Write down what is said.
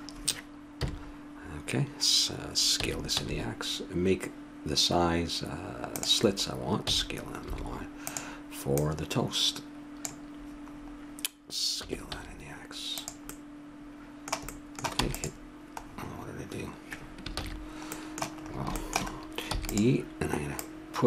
Okay, let's scale this in the X and make the size slits I want. Scale that in the Y. For the toast, scale that in the X. Okay, hit. Oh, what did I do? Well, E, and I'm gonna